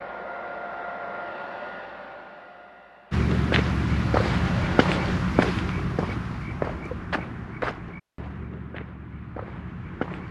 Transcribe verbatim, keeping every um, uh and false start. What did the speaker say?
(no speech)